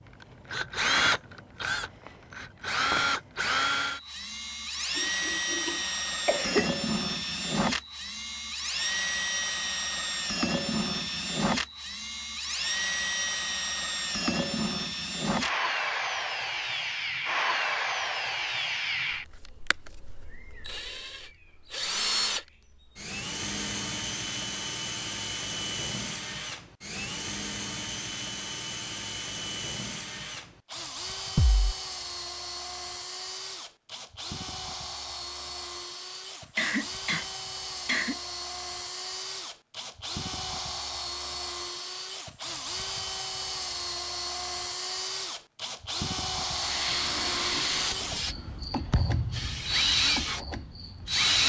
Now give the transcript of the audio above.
(no speech)